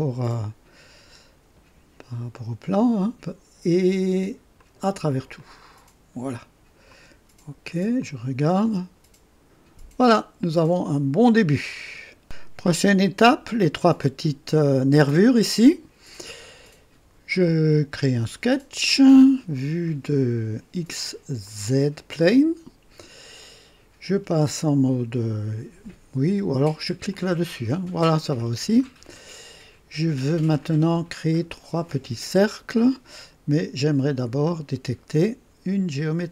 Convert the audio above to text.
rapport au plan, hein, et à travers tout. Voilà. Ok, je regarde. Voilà, nous avons un bon début. Prochaine étape, les 3 petites nervures ici. Je crée un sketch, vue de XZ plane. Je passe en mode oui, ou alors je clique là-dessus. Hein. Voilà, ça va aussi. Je veux maintenant créer 3 petits cercles, mais j'aimerais d'abord détecter une géométrie.